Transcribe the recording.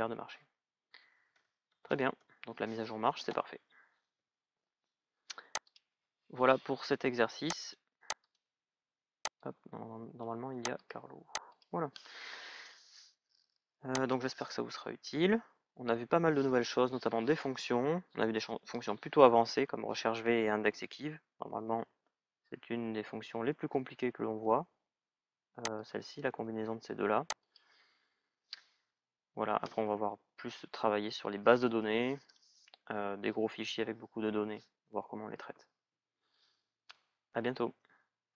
de marcher. Très bien, donc la mise à jour marche, c'est parfait. Voilà pour cet exercice. Hop, normalement il y a Carlo. Voilà. Donc j'espère que ça vous sera utile. On a vu pas mal de nouvelles choses, notamment des fonctions. On a vu des fonctions plutôt avancées comme recherche V et index equiv. Normalement, c'est une des fonctions les plus compliquées que l'on voit. Celle-ci, la combinaison de ces deux-là. Voilà, après on va voir plus travailler sur les bases de données, des gros fichiers avec beaucoup de données, voir comment on les traite. À bientôt.